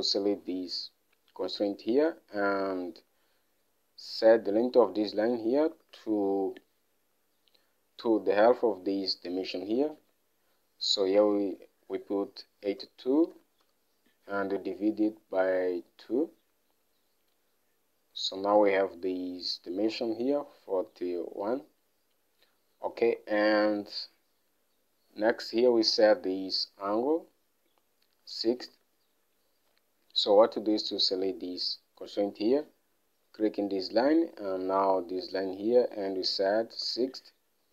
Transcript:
select this constraint here and set the length of this line here to the half of this dimension here. So here we put 82 and divide it by 2. So now we have this dimension here, 41. Okay, and next here we set this angle 6. So what to do is to select this constraint here, click in this line, and now this line here, and we set 6.